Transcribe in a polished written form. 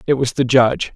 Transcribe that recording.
It was the judge.